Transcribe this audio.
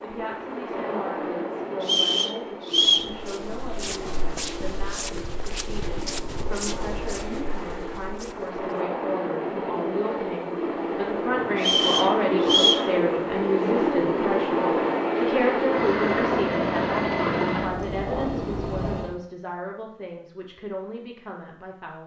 The gaps in these 10 markets will run multiples to show no other reason than masses seceded from the pressure of newcomers trying to force their way forward through all the openings, but the front ranks were already close-barreled and resisted the pressure. The character who had proceeded at that time implied that evidence was one of those desirable things which could only be come at by foul